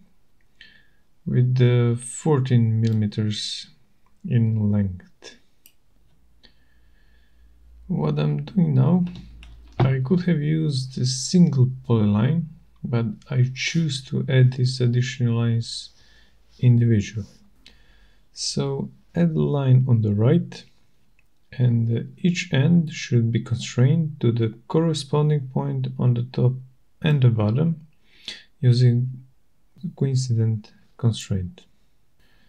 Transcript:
with 14 millimeters in length. What I'm doing now, I could have used a single polyline, but I choose to add these additional lines individually. So add a line on the right, and each end should be constrained to the corresponding point on the top and the bottom using the coincident constraint.